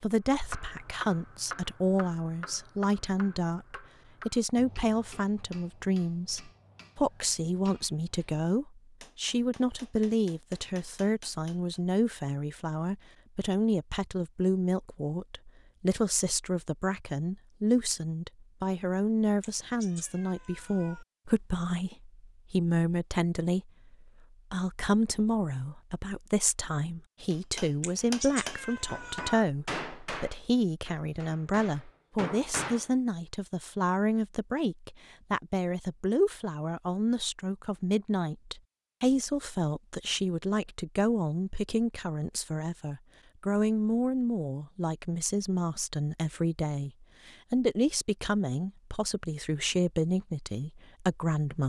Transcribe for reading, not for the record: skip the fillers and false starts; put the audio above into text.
For the Death Pack hunts at all hours, light and dark. It is no pale phantom of dreams. Foxy wants me to go. She would not have believed that her third sign was no fairy flower, but only a petal of blue milkwort, little sister of the bracken, loosened by her own nervous hands the night before. "Goodbye," he murmured tenderly. "I'll come tomorrow about this time." He too was in black from top to toe, but he carried an umbrella. "For this is the night of the flowering of the brake, that beareth a blue flower on the stroke of midnight." Hazel felt that she would like to go on picking currants forever, growing more and more like Mrs. Marston every day, and at least becoming, possibly through sheer benignity, a grandmother.